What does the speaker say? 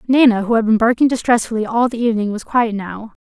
Nana, who had been barking distressfully all the evening, was quiet now.